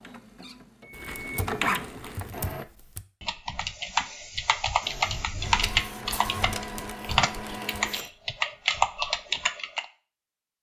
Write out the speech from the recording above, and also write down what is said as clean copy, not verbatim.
(no speech)